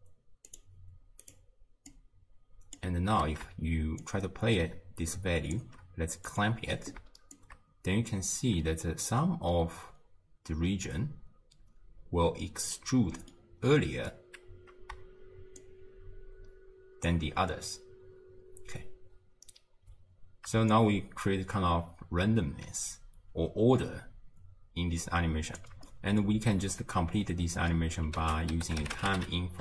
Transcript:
And now if you try to play it, this value, let's clamp it, then you can see that some of the region will extrude earlier than the others. Okay. So now we create kind of randomness or order in this animation. And we can just complete this animation by using a time info